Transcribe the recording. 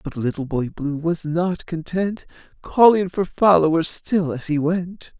But Little Boy Blue was not content, calling for followers still as he went.